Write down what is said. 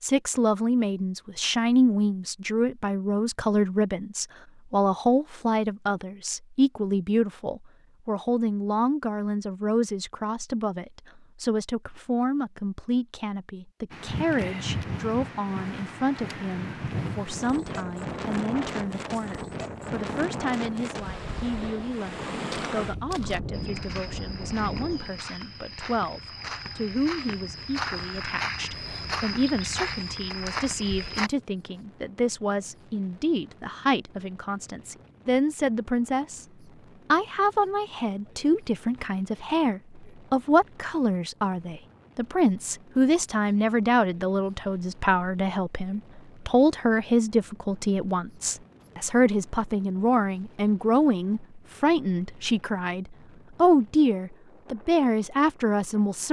6 lovely maidens with shining wings drew it by rose-colored ribbons, while a whole flight of others, equally beautiful, were holding long garlands of roses crossed above it, so as to form a complete canopy. The carriage drove on in front of him for some time and then turned a corner. For the first time in his life, he really loved it, though the object of his devotion was not one person, but 12, to whom he was equally attached. And even Serpentine was deceived into thinking that this was indeed the height of inconstancy. Then said the princess, "I have on my head 2 different kinds of hair. Of what colors are they?" The prince, who this time never doubted the little toad's power to help him, told her his difficulty at once. As heard his puffing and roaring, and growing frightened, she cried, "Oh dear, the bear is after us and will